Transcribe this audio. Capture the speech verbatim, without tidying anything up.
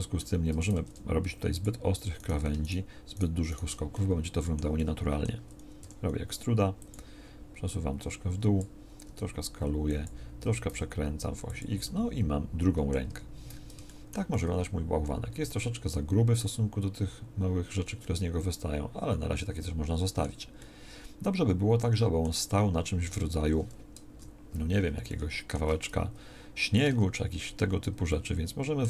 W związku z tym nie możemy robić tutaj zbyt ostrych krawędzi, zbyt dużych uskoków, bo będzie to wyglądało nienaturalnie. Robię ekstruda, przesuwam troszkę w dół, troszkę skaluję, troszkę przekręcam w osi X, no i mam drugą rękę. Tak może wyglądać mój bałwanek. Jest troszeczkę za gruby w stosunku do tych małych rzeczy, które z niego wystają, ale na razie takie też można zostawić. Dobrze by było tak, żeby on stał na czymś w rodzaju, no nie wiem, jakiegoś kawałeczka śniegu, czy jakichś tego typu rzeczy, więc możemy